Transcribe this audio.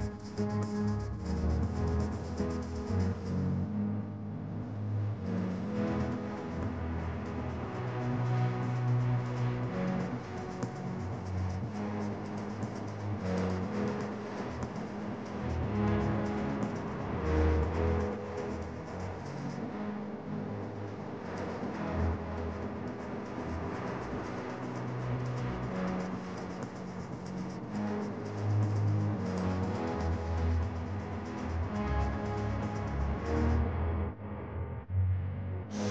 (no speech)